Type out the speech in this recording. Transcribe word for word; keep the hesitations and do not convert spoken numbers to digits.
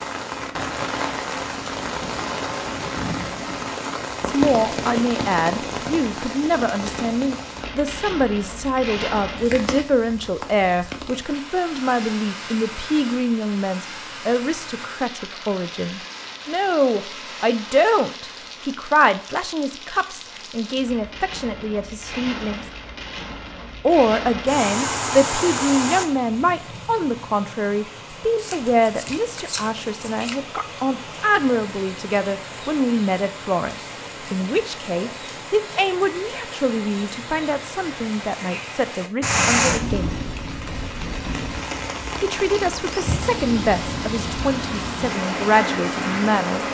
More, I may add, you could never understand me. The somebody sidled up with a deferential air which confirmed my belief in the pea-green young man's aristocratic origin. "No, I don't!" he cried, flashing his cups and gazing affectionately at his sweetlings. Or, again, the pea-green young man might, on the contrary, be aware that Mister Ashurst and I had got on admirably together when we met at Florence, in which case his aim would naturally be to find out something that might set the writ under the game. He treated us with the second best of his twenty-seven graduated manners,